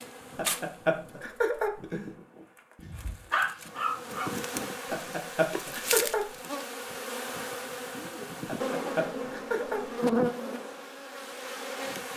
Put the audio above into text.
(no speech)